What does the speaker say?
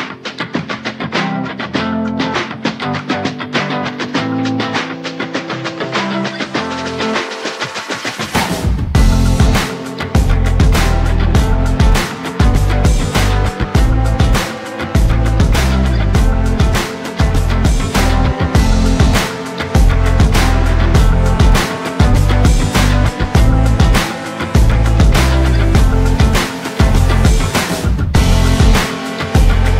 (no speech)